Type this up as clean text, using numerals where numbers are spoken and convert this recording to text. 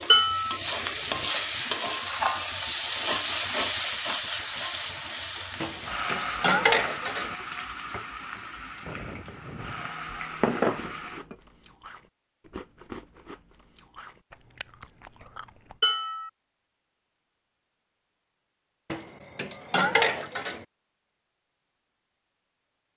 (no speech)